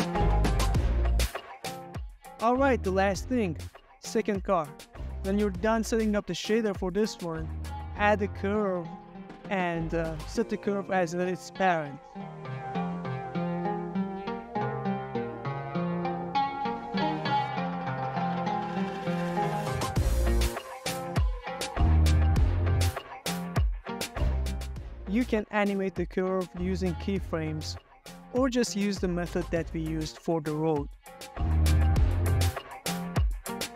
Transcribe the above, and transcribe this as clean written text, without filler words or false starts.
Alright, the last thing, second car. When you're done setting up the shader for this one, add a curve and set the curve as its parent. You can animate the curve using keyframes, or just use the method that we used for the road.